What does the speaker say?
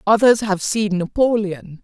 Others have seen Napoleon.